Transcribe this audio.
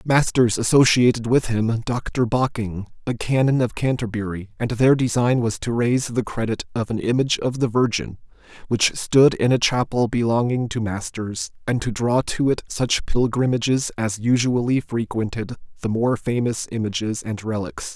Masters associated with him Dr. Bocking, a canon of Canterbury, and their design was to raise the credit of an image of the Virgin, which stood in a chapel belonging to Masters, and to draw to it such pilgrimages as usually frequented the more famous images and relics.